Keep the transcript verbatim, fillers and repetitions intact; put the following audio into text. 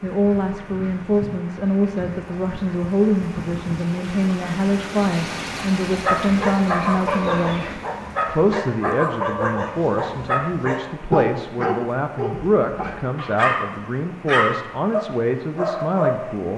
We all asked for reinforcements and all said that the Russians were holding their positions and maintaining a hellish fire under which the French army was melting away. Close to the edge of the green forest until he reached the place where the Laughing Brook comes out of the green forest on its way to the Smiling Pool